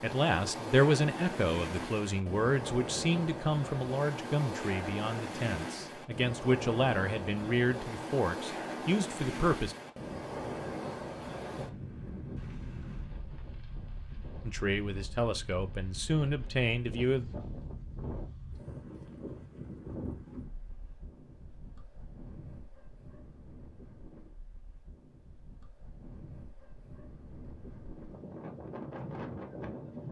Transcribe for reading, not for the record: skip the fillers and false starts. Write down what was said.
At last, there was an echo of the closing words which seemed to come from a large gum tree beyond the tents, against which a ladder had been reared to the forks, used for the purpose. Tree with his telescope, and soon obtained a view of